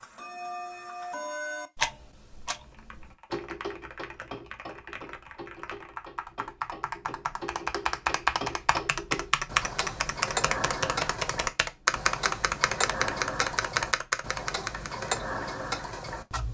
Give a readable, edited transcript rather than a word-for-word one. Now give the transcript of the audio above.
(no speech)